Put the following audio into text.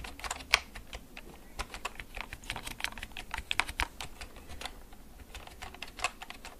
(no speech)